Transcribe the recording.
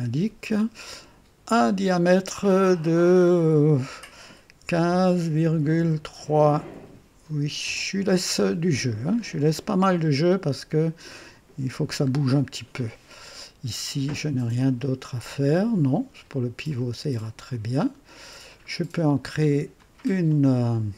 indique un diamètre de 15,3. Oui, je laisse du jeu, hein. Je laisse pas mal de jeu parce que il faut que ça bouge un petit peu. Ici, je n'ai rien d'autre à faire, non. Pour le pivot, ça ira très bien. Je peux en créer une